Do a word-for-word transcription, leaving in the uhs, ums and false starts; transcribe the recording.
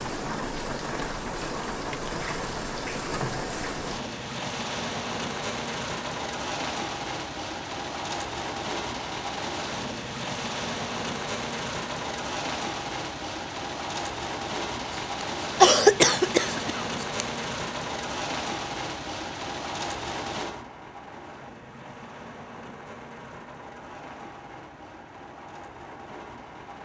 (no speech)